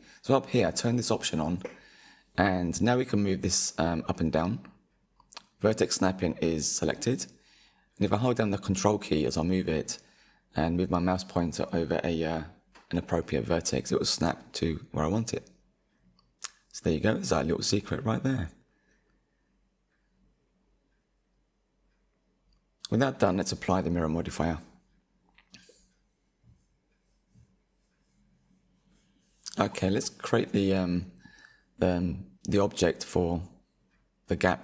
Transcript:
So up here, I turn this option on, and now we can move this up and down. Vertex snapping is selected, and if I hold down the control key as I move it and move my mouse pointer over an appropriate vertex, it will snap to where I want it. So there you go, there's our little secret right there. With that done, let's apply the mirror modifier. Okay, let's create the object for the gap